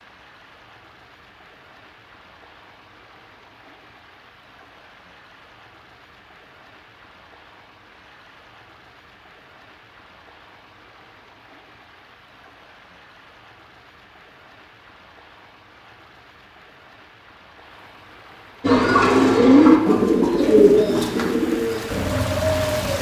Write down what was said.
(no speech)